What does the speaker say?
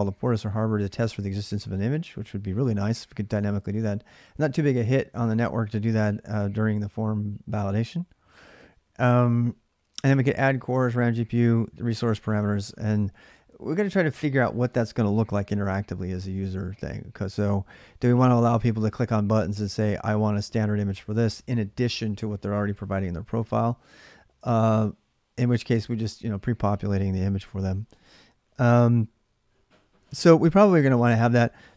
Laportis or Harvard to test for the existence of an image, which would be really nice if we could dynamically do that. Not too big a hit on the network to do that during the form validation. And then we could add cores, RAM GPU, resource parameters, and we're going to try to figure out what that's going to look like interactively as a user thing. Because so do we want to allow people to click on buttons and say, I want a standard image for this in addition to what they're already providing in their profile? In which case we just, pre-populating the image for them. So we probably are going to want to have that.